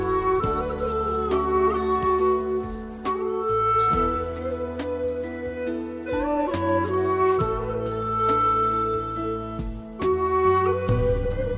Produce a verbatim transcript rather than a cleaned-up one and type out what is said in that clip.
(no speech)